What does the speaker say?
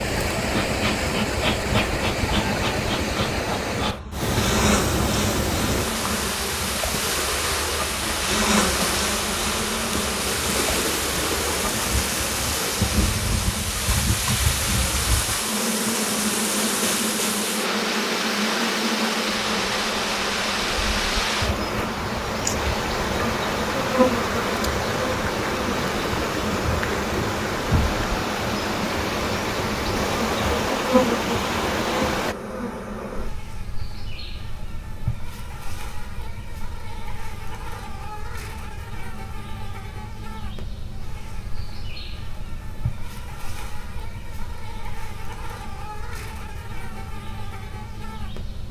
(no speech)